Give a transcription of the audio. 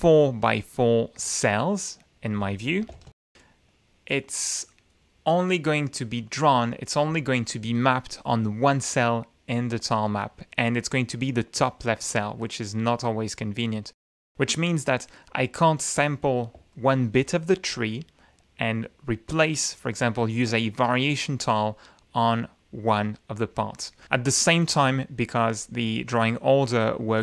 4x4 cells in my view. It's only going to be drawn, it's only going to be mapped on one cell in the tile map, and it's going to be the top left cell, which is not always convenient, which means that I can't sample one bit of the tree and replace, for example, use a variation tile on one of the parts. At the same time, because the drawing order works